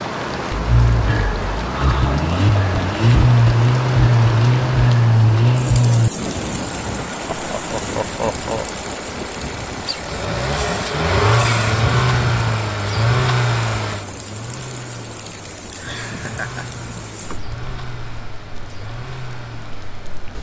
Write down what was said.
(no speech)